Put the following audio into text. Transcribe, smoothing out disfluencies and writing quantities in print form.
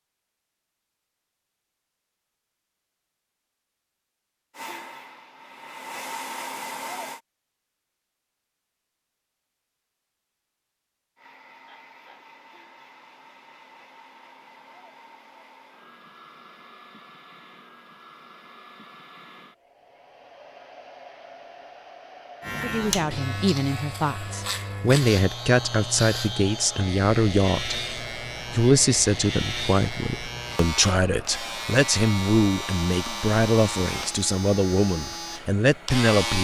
Could do without him, even in her thoughts. When they had got outside the gates in the outer yard, Ulysses said to them quietly, "Don't try it. Let him woo and make bridal offerings to some other woman, and let Penelope